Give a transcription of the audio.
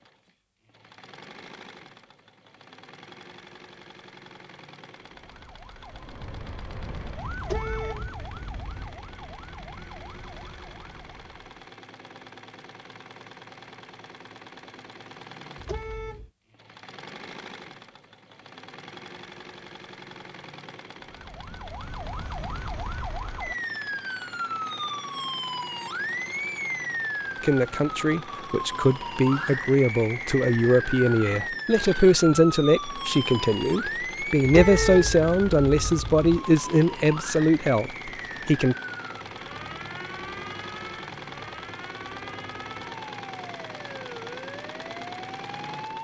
In the country which could be agreeable to a European ear. Let a person's intellect, she continued, be never so sound unless his body is in absolute health. He can